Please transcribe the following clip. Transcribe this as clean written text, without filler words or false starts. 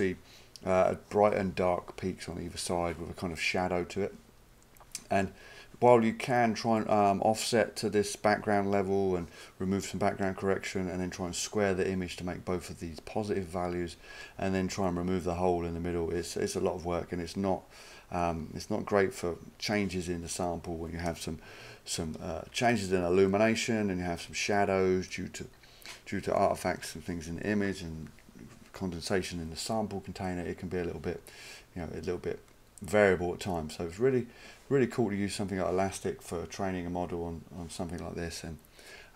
see bright and dark peaks on either side with a kind of shadow to it. And while you can try and offset to this background level and remove some background correction, and then try and square the image to make both of these positive values, and then try and remove the hole in the middle, it's a lot of work, and it's not great for changes in the sample when you have some changes in illumination and you have some shadows due to artifacts and things in the image and condensation in the sample container. It can be a little bit variable at times. So it's really cool to use something like Elastic for training a model on something like this, and